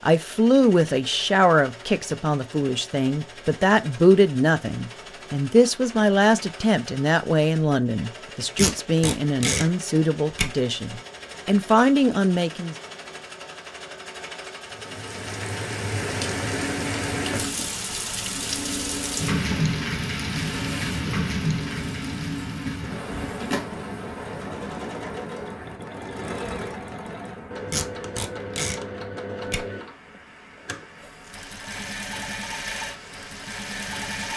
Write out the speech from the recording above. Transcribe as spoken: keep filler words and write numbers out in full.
I flew with a shower of kicks upon the foolish thing, but that booted nothing. And this was my last attempt in that way in London, the streets being in an unsuitable condition. And finding on making